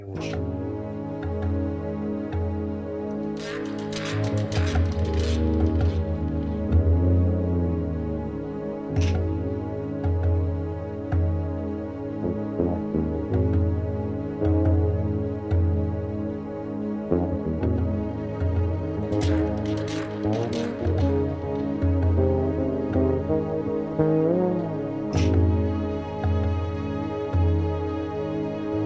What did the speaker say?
(no speech)